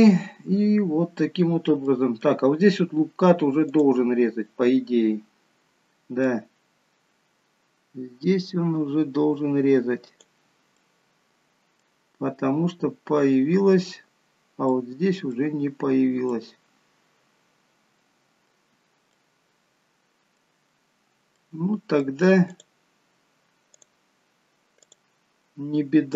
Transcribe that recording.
И вот таким вот образом. Так, а вот здесь вот лупкат уже должен резать, по идее. Да. Здесь он уже должен резать. Потому что появилось, а вот здесь уже не появилось. Ну тогда не беда.